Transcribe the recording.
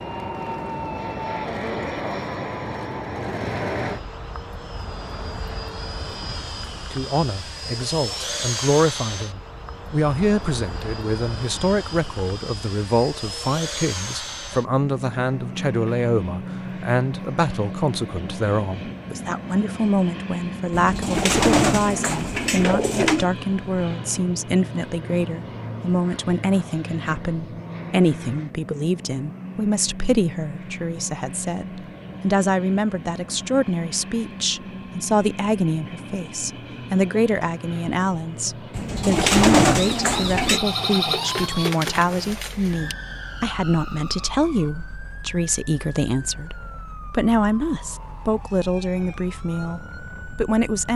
To honour, exalt and glorify him, we are here presented with an historic record of the revolt of 5 kings from under the hand of Chedorlaomer and a battle consequent thereon. It was that wonderful moment when, for lack of a visible horizon, the not yet darkened world seems infinitely greater, a moment when anything can happen, anything be believed in. We must pity her, Teresa had said, and as I remembered that extraordinary speech and saw the agony in her face, and the greater agony in Alan's, there came a great irreparable cleavage between mortality and me. I had not meant to tell you, Teresa eagerly answered, but now I must. Spoke little during the brief meal, but when it was